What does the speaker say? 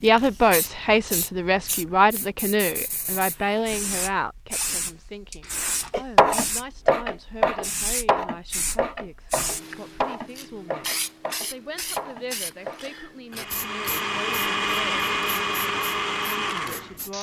The other boats hastened to the rescue right at the canoe, and by bailing her out, kept her from sinking. "Oh, what nice times Herbert and Harry and I shall have," he exclaimed. "What pretty things we'll make." As they went up the river, they frequently met canoes loaded with